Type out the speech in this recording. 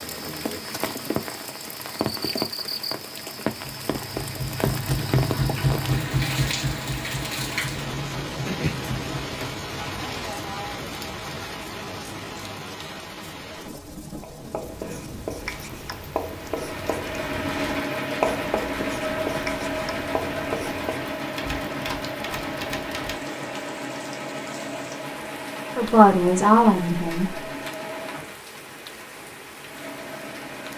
Her blood was all in him.